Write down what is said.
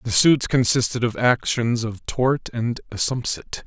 The suits consisted of actions of tort and assumpsit.